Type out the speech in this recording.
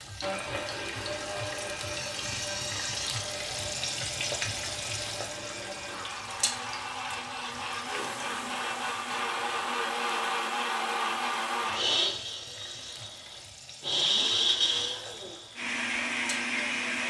(no speech)